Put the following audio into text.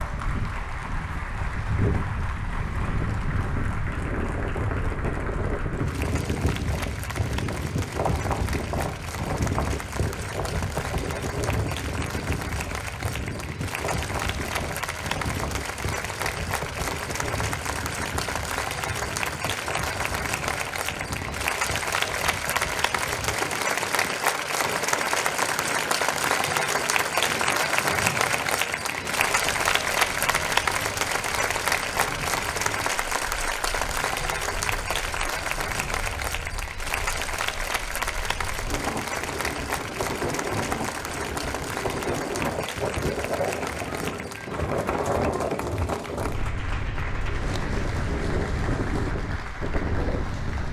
(no speech)